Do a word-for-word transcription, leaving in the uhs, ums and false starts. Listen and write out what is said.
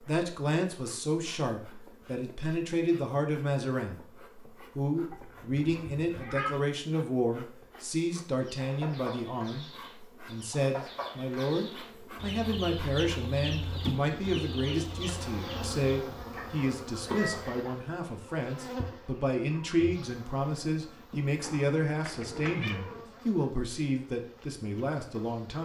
That glance was so sharp that it penetrated the heart of Mazarin, who, reading in it a declaration of war, seized D'Artagnan by the arm and said, "My lord, I have in my parish a man who might be of the greatest use to you. Say, he is dismissed by one half of France, but by intrigues and promises he makes the other half sustain him. You will perceive that this may last a long time.